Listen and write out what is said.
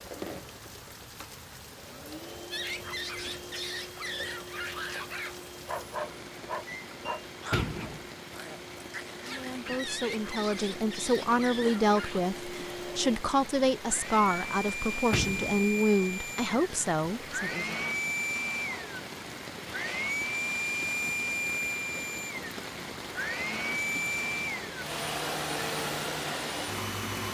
Both so intelligent and so honorably dealt with, should cultivate a scar out of proportion to any wound. I hope so, said Isabel.